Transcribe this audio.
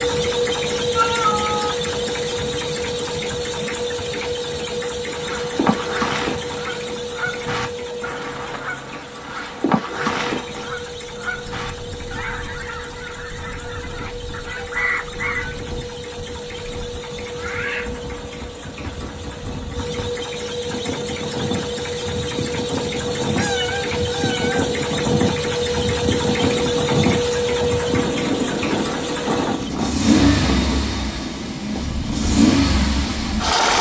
(no speech)